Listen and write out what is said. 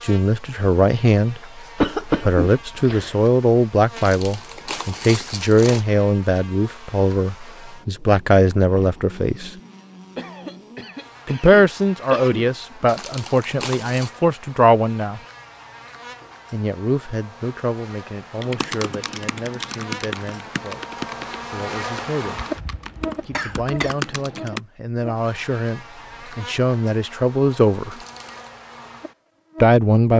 She lifted her right hand, put her lips to the soiled old black Bible, and faced the jury and Hale and Bad Rufe Culver, whose black eyes never left her face. Comparisons are odious, but unfortunately I am forced to draw one now. And yet Rufe had no trouble making it almost sure that he had never seen the dead man before. So what was his motive? Keep the blind down till I come, and then I'll assure him and show him that his trouble is over. Died one by